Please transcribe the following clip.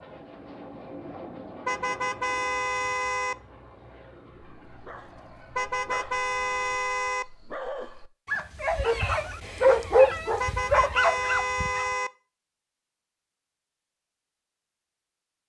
(no speech)